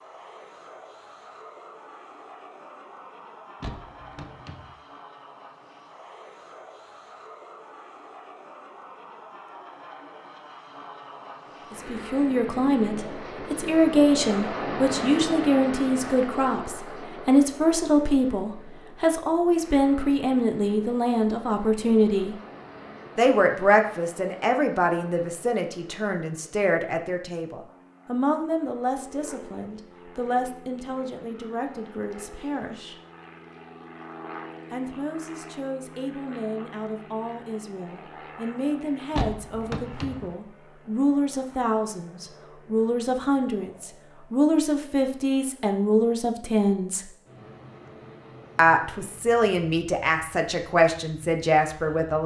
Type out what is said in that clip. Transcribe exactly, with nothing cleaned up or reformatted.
Its peculiar climate, its irrigation, which usually guarantees good crops, and its versatile people, has always been preeminently the land of opportunity. They were at breakfast, and everybody in the vicinity turned and stared at their table. Among them, the less disciplined, the less intelligently directed groups perish. And Moses chose able men out of all Israel, and made them heads over the people, rulers of thousands, rulers of hundreds, rulers of fifties, and rulers of tens. Uh, 'twas silly in me to ask such a question, said Jasper with a